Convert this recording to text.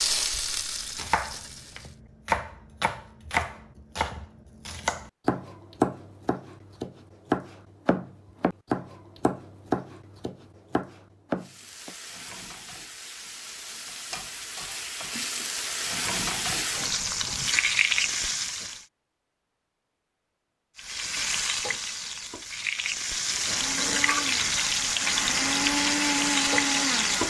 (no speech)